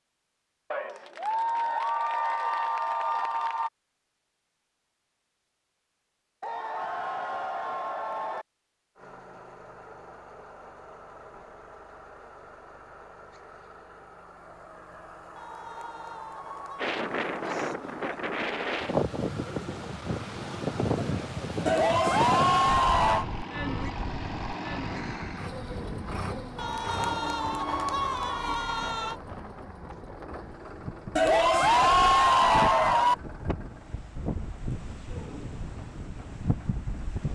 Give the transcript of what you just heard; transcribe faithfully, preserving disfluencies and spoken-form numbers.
(no speech)